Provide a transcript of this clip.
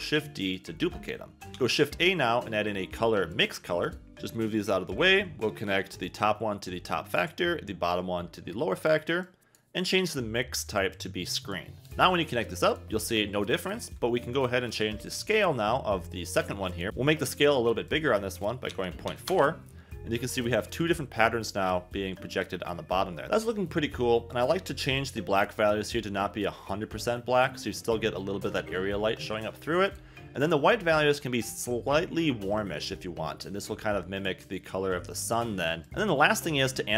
Shift D to duplicate them. Go Shift A now and add in a color mix color. Just move these out of the way. We'll connect the top one to the top factor, the bottom one to the lower factor, and change the mix type to be screen. Now when you connect this up, you'll see no difference, but we can go ahead and change the scale now of the second one here. We'll make the scale a little bit bigger on this one by going 0.4. And you can see we have two different patterns now being projected on the bottom there. That's looking pretty cool. And I like to change the black values here to not be 100% black, so you still get a little bit of that area light showing up through it. And then the white values can be slightly warmish if you want, and this will kind of mimic the color of the sun then. And then the last thing is to